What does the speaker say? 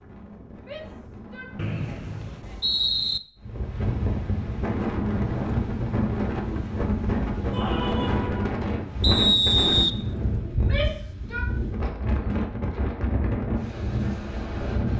Missed.